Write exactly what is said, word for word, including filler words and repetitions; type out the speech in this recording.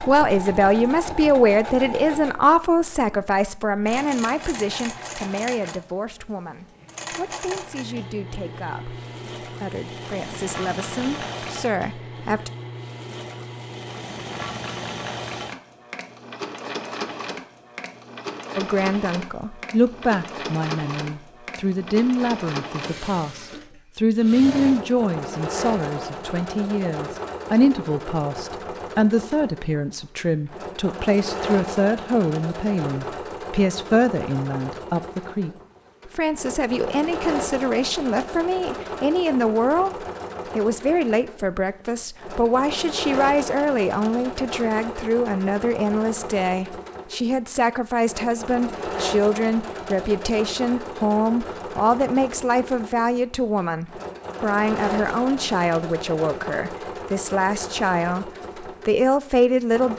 Well, Isabel, you must be aware that it is an awful sacrifice for a man in my position to marry a divorced woman. What fancies you do take up?" uttered Francis Levison. "Sir, after Oh, granduncle." Look back, my memory, through the dim labyrinth of the past, through the mingling joys and sorrows of twenty years. An interval passed, and the third appearance of Trim took place through a third hole in the paling, pierced further inland up the creek. "Francis, have you any consideration left for me? Any in the world?" It was very late for breakfast, but why should she rise early only to drag through another endless day? She had sacrificed husband, children, reputation, home, all that makes life of value to woman. Crying of her own child which awoke her, this last child, the ill-fated little